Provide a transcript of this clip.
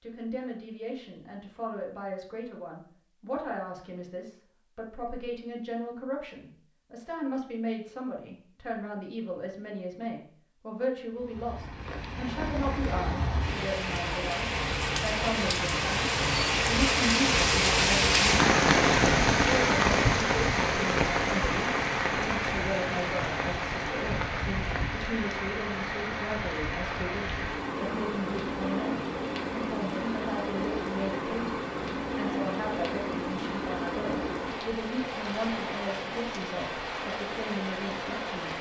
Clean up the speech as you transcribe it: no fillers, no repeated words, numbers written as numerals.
to condemn a deviation and to follow it by as great a one. What, I ask him, is this but propagating a general corruption? A stand must be made somebody, turn round the evil as many as may, or virtue will be lost. And shall it not be I, the ready minded I, that shall make this stand? It is convenient to have measures moving in my favour, all the more to be grateful to my life company, least the word my brother as a sister ought, since between the two there is a sort of rivalry as to which occasion gives more men, inform him that I have been lately made acquainted, and so I have directly been shewn by my brother, with the weak and unwanted airs he gives himself of proclaiming the least love to me.